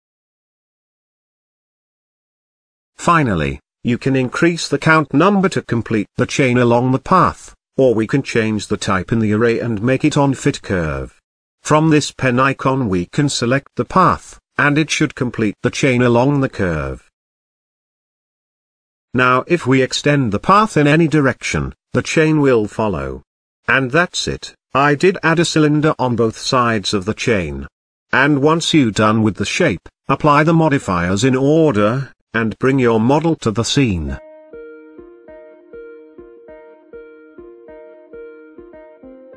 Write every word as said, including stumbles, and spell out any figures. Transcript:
Finally, you can increase the count number to complete the chain along the path, or we can change the type in the array and make it on fit curve. From this pen icon we can select the path, and it should complete the chain along the curve. Now if we extend the path in any direction, the chain will follow. And that's it. I did add a cylinder on both sides of the chain. And once you're done with the shape, apply the modifiers in order, and bring your model to the scene.